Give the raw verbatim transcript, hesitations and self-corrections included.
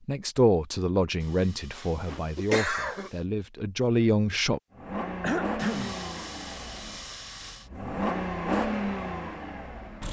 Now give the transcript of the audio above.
Next door to the lodging rented for her by the author, there lived a jolly young shop.